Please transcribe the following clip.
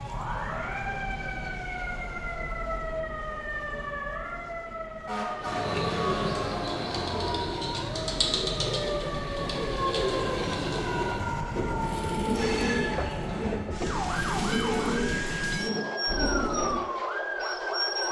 (no speech)